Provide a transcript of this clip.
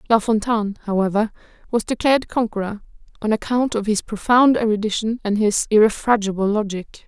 La Fontaine, however, was declared conqueror on account of his profound erudition and his irrefragable logic.